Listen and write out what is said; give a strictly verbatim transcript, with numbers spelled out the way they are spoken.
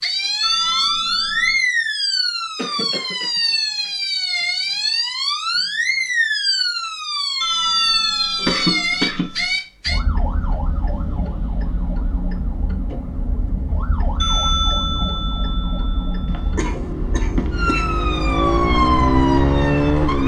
(no speech)